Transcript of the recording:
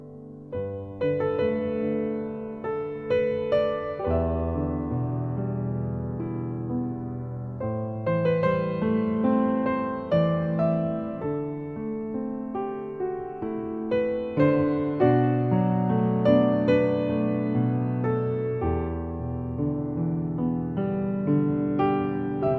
(no speech)